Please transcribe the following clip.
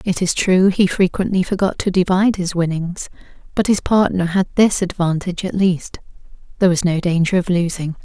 It is true he frequently forgot to divide his winnings, but his partner had this advantage at least. There was no danger of losing.